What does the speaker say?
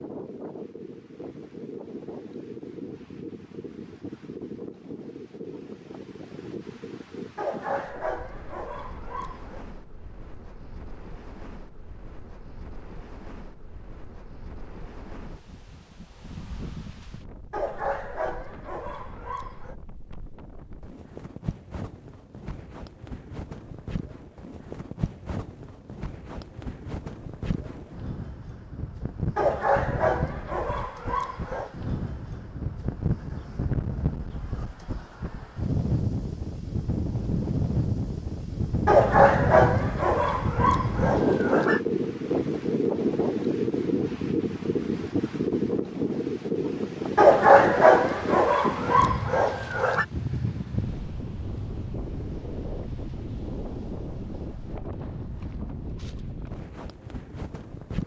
(no speech)